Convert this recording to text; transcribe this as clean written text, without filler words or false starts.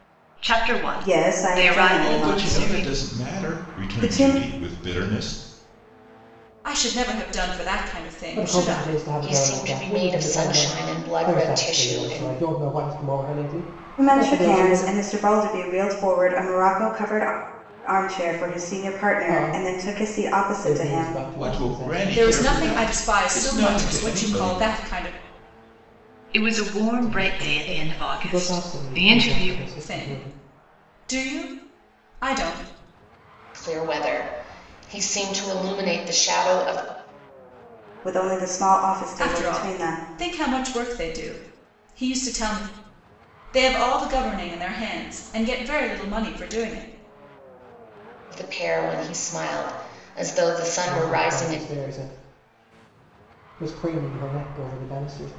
Chapter 1. Yes, I am. Don't you know that doesn't matter? Return to me with bitterness. I should never have done for that kind of thing, should I? You seem to be made of sunshine and blood-red tissue. I don't know what is more anything. The men shook hands, and Mr. Balderby wheeled forward a morocco-covered armchair for his senior partner, and then took his seat opposite to him. There was nothing I despise so much as what you call that kind of... It was a warm, bright day at the end of August. The interview... Thing. Do you? I don't. Clear weather. He seemed to illuminate the shadow of... With only the small office table between them. Think how much work they do. He used to tell me. They have all the governing in their hands, and get very little money for doing it. The pair when he smiled, as though the sun were rising in... There's cream in her neck over the banisters.